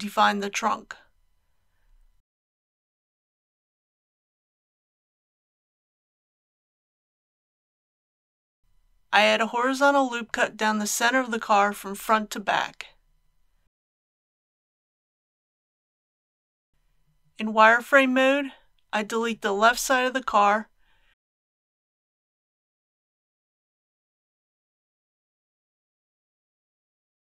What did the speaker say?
define the trunk. I add a horizontal loop cut down the center of the car from front to back. In wireframe mode, I delete the left side of the car